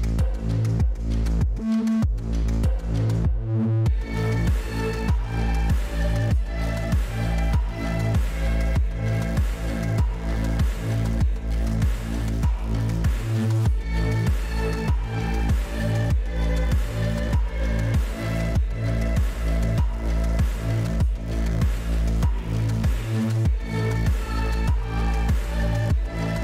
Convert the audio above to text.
(no speech)